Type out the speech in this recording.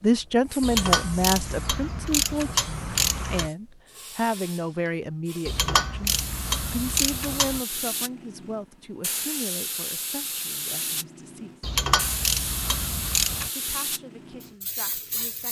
This gentleman had amassed a princely fortune, and, having no very immediate connections, conceived the whim of suffering his wealth to accumulate for a century after his decease. He passed through the kitchen dressed in his